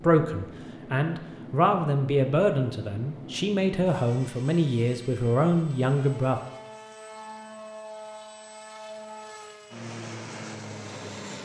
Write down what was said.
broken, and, rather than be a burden to them, she made her home for many years with her own younger brother.